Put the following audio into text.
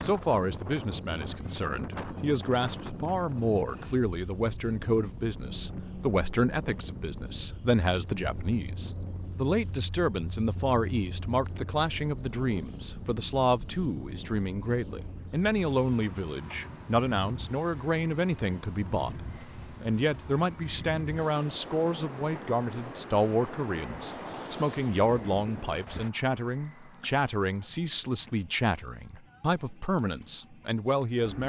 So far as the businessman is concerned, he has grasped far more clearly the Western code of business, the Western ethics of business, than has the Japanese. The late disturbance in the Far East marked the clashing of the dreams, for the Slav too is dreaming greatly. In many a lonely village, not an ounce nor a grain of anything could be bought, and yet there might be standing around scores of white-garmented, stalwart Koreans, smoking yard-long pipes and chattering, ceaselessly chattering. Pipe of permanence, and well he has